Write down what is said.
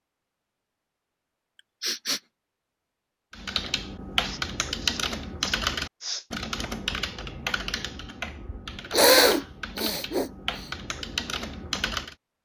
(no speech)